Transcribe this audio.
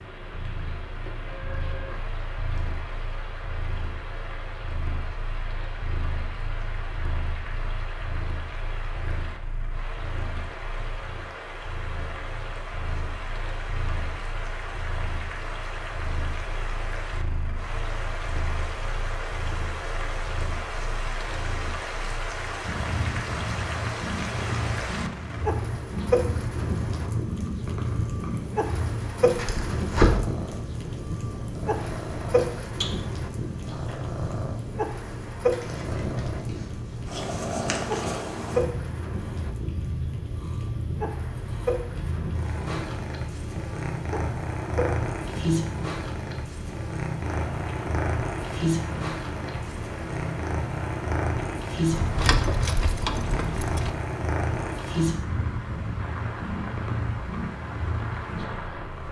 Peace.